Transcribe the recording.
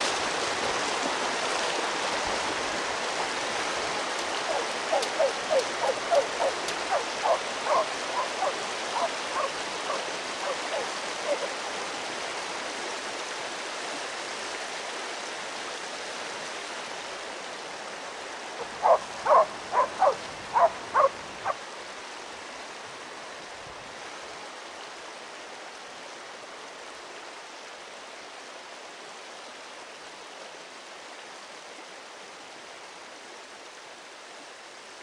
(no speech)